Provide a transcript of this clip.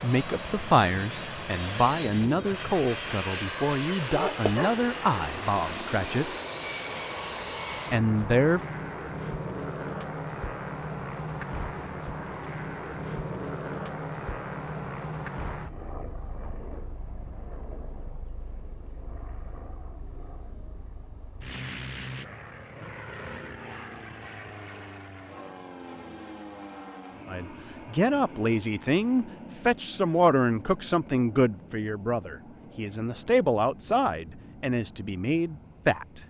Make up the fires, and buy another coal scuttle before you dot another I, Bob Cratchit. And there Get up, lazy thing. Fetch some water and cook something good for your brother. He is in the stable outside, and is to be made fat.